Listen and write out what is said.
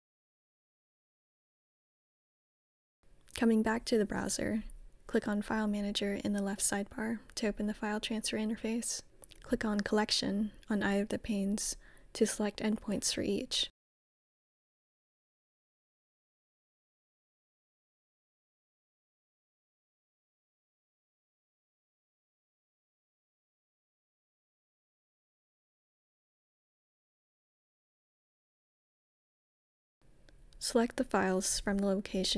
Coming back to the browser, click on File Manager in the left sidebar to open the file transfer interface. Click on Collection on either of the panes to select endpoints for each. Select the files from the location